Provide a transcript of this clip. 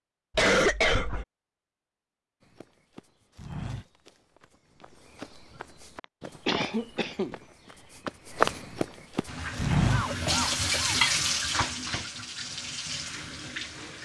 (no speech)